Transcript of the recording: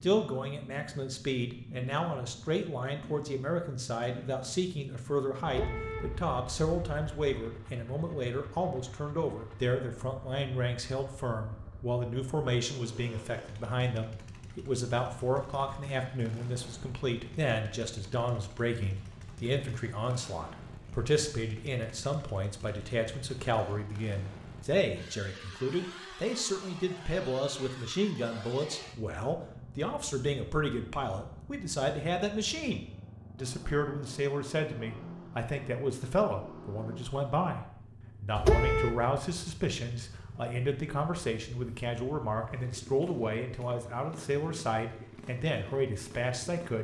still going at maximum speed and now on a straight line towards the American side without seeking a further height. The top several times wavered and a moment later almost turned over. There their front line ranks held firm while the new formation was being effected behind them. It was about 4 o'clock in the afternoon when this was complete. Then, just as dawn was breaking, the infantry onslaught, participated in at some points by detachments of cavalry, began. Say, Jerry concluded, they certainly did pebble us with machine gun bullets. Well, the officer being a pretty good pilot, we decided to have that machine. Disappeared when the sailor said to me, I think that was the fellow, the one that just went by. Not wanting to arouse his suspicions, I ended the conversation with a casual remark and then strolled away until I was out of the sailor's sight and then hurried as fast as I could